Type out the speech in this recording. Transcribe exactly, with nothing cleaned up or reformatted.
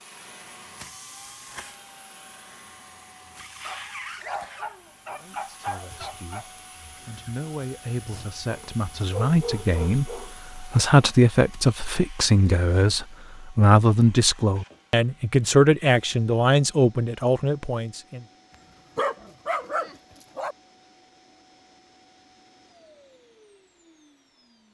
To the rescue, and in no way able to set matters right again, has had the effect of fixing errors rather than disclose. And in concerted action, the lines opened at alternate points in